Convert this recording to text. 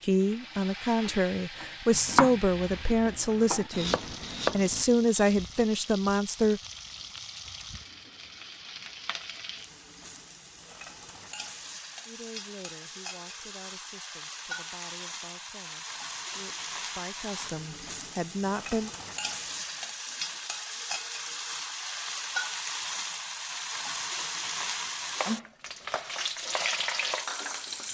He, on the contrary, was sober with apparent solicitude, and as soon as I had finished the monster Two days later he walked without assistance to the body of Falcone, which, by custom, had not been